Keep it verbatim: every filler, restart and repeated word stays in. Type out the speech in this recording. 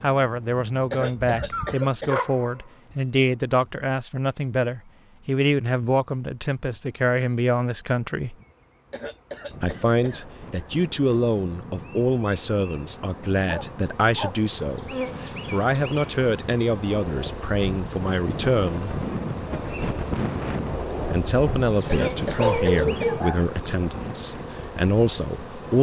However, there was no going back. They must go forward. And indeed, the doctor asked for nothing better. He would even have welcomed a tempest to carry him beyond this country. I find that you two alone of all my servants are glad that I should do so, for I have not heard any of the others praying for my return. And tell Penelope to come here with her attendants, and also